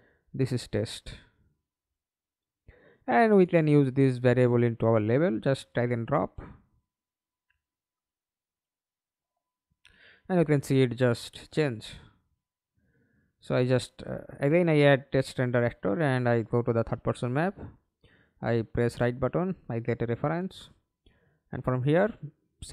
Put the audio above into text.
This is test, and we can use this variable into our label. Just drag and drop, and you can see it just change. So I just again I add test render actor, and I go to the third person map. I press right button, I get a reference, and from here